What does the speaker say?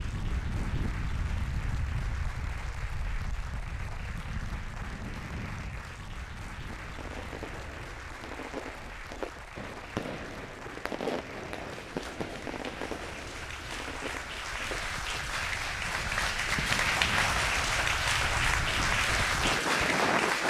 (no speech)